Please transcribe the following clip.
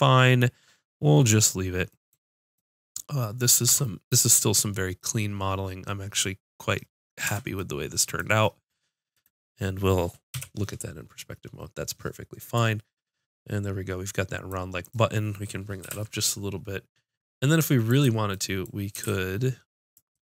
fine. We'll just leave it. This is still some very clean modeling. I'm actually quite happy with the way this turned out. And we'll look at that in perspective mode. That's perfectly fine. And there we go. We've got that round like button. We can bring that up just a little bit. And then if we really wanted to, we could